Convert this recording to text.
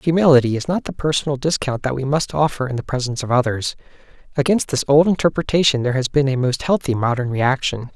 Humility is not the personal discount that we must offer in the presence of others. Against this old interpretation there has been a most healthy modern reaction.